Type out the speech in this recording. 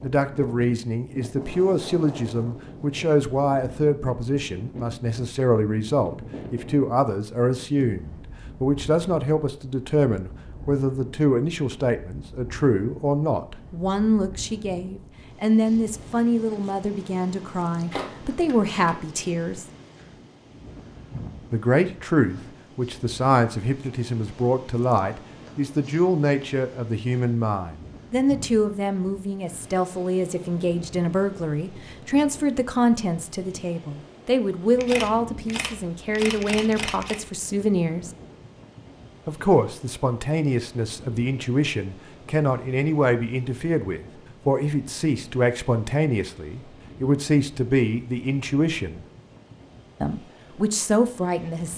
Deductive reasoning is the pure syllogism which shows why a third proposition must necessarily result if two others are assumed, but which does not help us to determine whether the two initial statements are true or not. One look she gave, and then this funny little mother began to cry, but they were happy tears. The great truth which the science of hypnotism has brought to light is the dual nature of the human mind. Then the two of them, moving as stealthily as if engaged in a burglary, transferred the contents to the table. They would whittle it all to pieces and carry it away in their pockets for souvenirs. Of course, the spontaneousness of the intuition cannot in any way be interfered with, for if it ceased to act spontaneously, it would cease to be the intuition. Which so frightened the